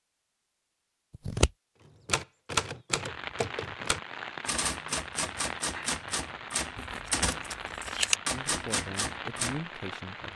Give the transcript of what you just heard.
Communication